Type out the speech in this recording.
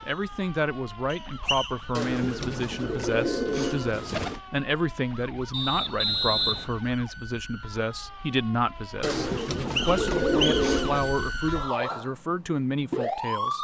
Everything that it was right and proper for a man in his position to possess, he possessed, and everything that it was not right and proper for a man in his position to possess, he did not possess. The quest of a plant, flower, or fruit of life is referred to in many folk tales.